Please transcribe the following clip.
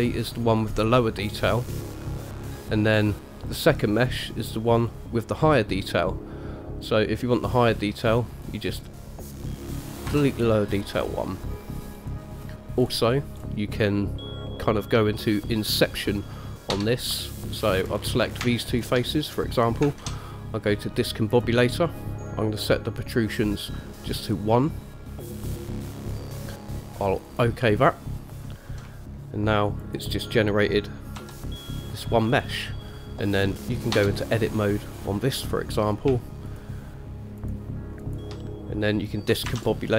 is the one with the lower detail, and then the second mesh is the one with the higher detail. So if you want the higher detail, you just delete the lower detail one. Also, you can kind of go into inception on this. So I'd select these two faces, for example. I'll go to discombobulator. I'm going to set the protrusions just to 1. I'll OK that. And now it's just generated this one mesh. And then you can go into edit mode on this, for example. And then you can discombobulate